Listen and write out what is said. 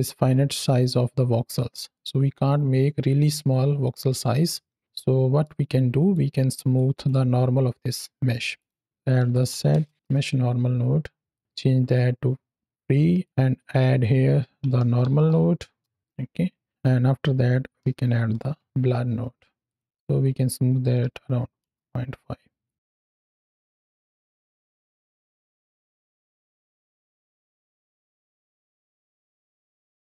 is finite size of the voxels. So we can't make really small voxel size. So what we can do, we can smooth the normal of this mesh. Add the set mesh normal node, change that to free and add here the normal node. Okay, and after that we can add the blur node. So we can smooth that around 0.5.